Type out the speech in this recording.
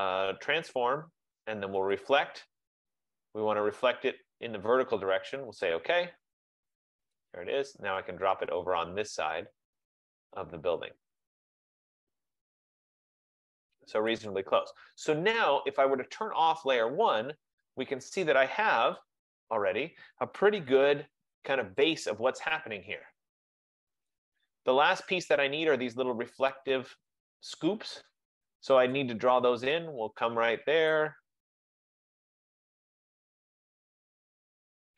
transform, and then we'll reflect. We want to reflect it in the vertical direction. We'll say, okay, there it is. Now I can drop it over on this side of the building. So reasonably close. So now if I were to turn off layer 1, we can see that I have already a pretty good kind of base of what's happening here. The last piece that I need are these little reflective scoops. So I need to draw those in. We'll come right there.